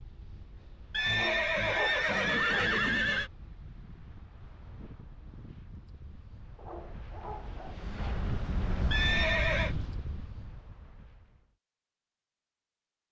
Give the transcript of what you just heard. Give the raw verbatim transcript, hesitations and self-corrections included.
(no speech)